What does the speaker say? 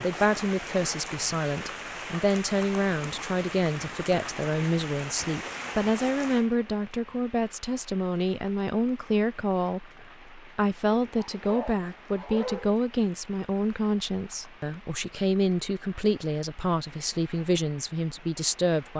They bade him with curses be silent, and then, turning round, tried again to forget their own misery in sleep. But as I remembered Dr. Corbett's testimony and my own clear call, I felt that to go back would be to go against my own conscience. Or she came in too completely as a part of his sleeping visions for him to be disturbed by